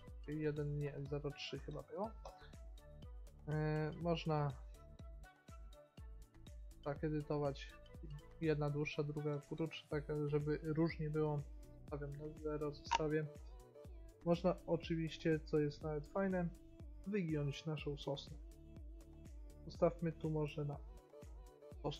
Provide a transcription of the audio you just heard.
1.03 chyba było. Można tak edytować, jedna dłuższa, druga krótsza, tak żeby różnie było. Stawiam na 0, zostawię. Można oczywiście, co jest nawet fajne, wygiąć naszą sosnę. Ustawmy tu może na 100